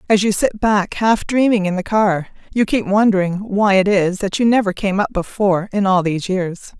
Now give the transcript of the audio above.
As you sit back half dreaming in the car, you keep wondering why it is that you never came up before in all these years.